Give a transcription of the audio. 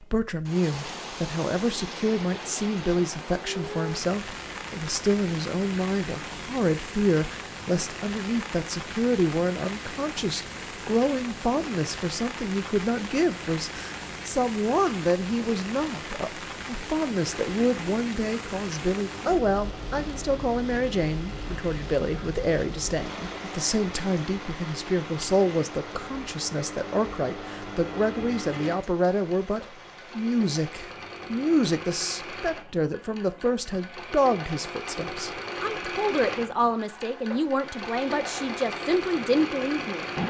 Bertram knew that however secure might seem Billy's affection for himself, there was still in his own mind a horrid fear lest underneath that security were an unconscious, growing fondness for something he could not give, for someone that he was not, a fondness that would one day cause Billy— "Oh, well, I can still call her Mary Jane," retorted Billy with airy disdain. At the same time, deep within his fearful soul was the consciousness that Arkwright, the Gregorys, and the operetta were but music, the spectre that from the first had dogged his footsteps. I told her it was all a mistake and you weren't to blame, but she just simply didn't believe me.